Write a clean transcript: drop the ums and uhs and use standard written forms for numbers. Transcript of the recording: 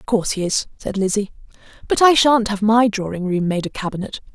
"Of course he is," said Lizzie. "But I shan't have my drawing-room made a cabinet.